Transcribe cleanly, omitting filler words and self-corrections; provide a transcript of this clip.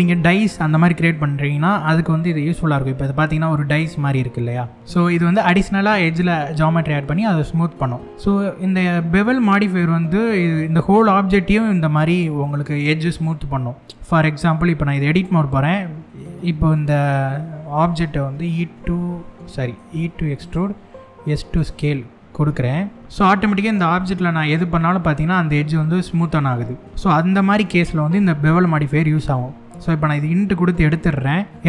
நீங்கள் டைஸ் அந்த மாதிரி க்ரியேட் பண்ணுறீங்கன்னா அதுக்கு வந்து இது யூஸ்ஃபுல்லாக இருக்கும். இப்போ இது பார்த்தீங்கன்னா ஒரு டைஸ் மாதிரி இருக்குது இல்லையா? ஸோ இது வந்து அடிஷ்னலாக எட்ஜில் ஜாமெட்ரி ஆட் பண்ணி அதை ஸ்மூத் பண்ணும். ஸோ இந்த பெவல் மாடிஃபையர் வந்து இந்த ஹோல் ஆப்ஜெக்டையும் இந்த மாதிரி உங்களுக்கு எட்ஜு ஸ்மூத் பண்ணும். ஃபார் எக்ஸாம்பிள் இப்போ நான் இது எடிட் மோட் போகிறேன். இப்போ இந்த ஆப்ஜெக்டை வந்து E to extrude S to scale கொடுக்குறேன். ஸோ ஆட்டோமேட்டிக்காக இந்த ஆப்ஜெக்ட்டில் நான் எது பண்ணாலும் பார்த்தீங்கன்னா அந்த எட்ஜ் வந்து ஸ்மூத்தான் ஆகுது. ஸோ அந்த மாதிரி கேஸில் வந்து இந்த பெவல் மாடிஃபையர் யூஸ் ஆகும். ஸோ இப்போ நான் இது இன்ட்டு கொடுத்து எடுத்துடுறேன்.